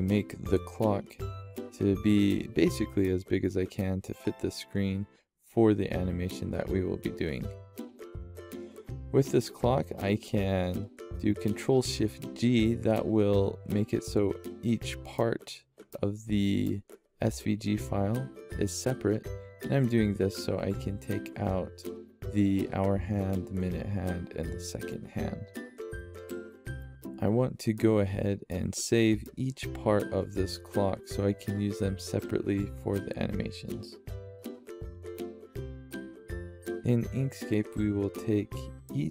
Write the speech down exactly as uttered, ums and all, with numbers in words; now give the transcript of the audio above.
make the clock to be basically as big as I can to fit the screen for the animation that we will be doing. With this clock, I can do Control Shift G. That will make it so each part of the S V G file is separate, and I'm doing this so I can take out the hour hand, the minute hand, and the second hand. I want to go ahead and save each part of this clock so I can use them separately for the animations. In Inkscape, we will take each